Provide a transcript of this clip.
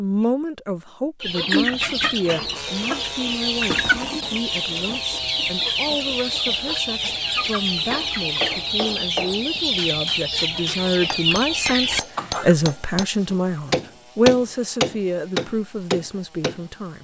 moment of hope with my Sophia, not be my wife, parted me at once, and all the rest of her sex from that moment became as little the objects of desire to my sense as of passion to my heart. Well, says Sophia, the proof of this must be from time.